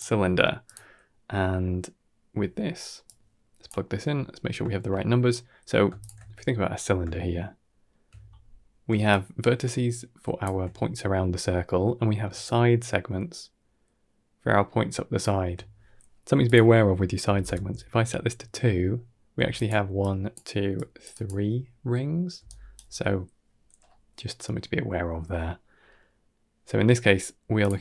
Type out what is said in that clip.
cylinder. And with this, let's plug this in. Let's make sure we have the right numbers. So if you think about a cylinder here, we have vertices for our points around the circle, and we have side segments for our points up the side. Something to be aware of with your side segments. If I set this to 2, we actually have 1, 2, 3 rings. So just something to be aware of there. So in this case, we are looking